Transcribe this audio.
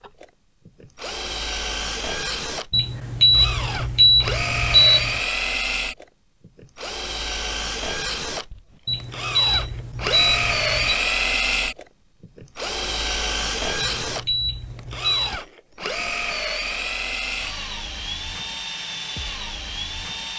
(no speech)